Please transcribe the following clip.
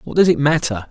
What does it matter?